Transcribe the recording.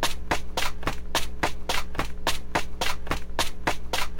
(no speech)